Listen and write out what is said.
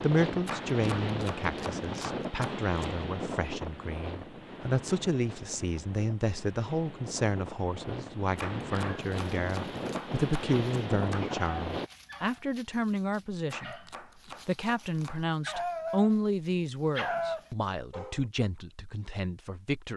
The myrtles, geraniums and cactuses packed round her were fresh and green, and at such a leafless season they invested the whole concern of horses, wagon, furniture and girl with a peculiar vernal charm. After determining our position, the captain pronounced only these words, mild and too gentle to contend for victory.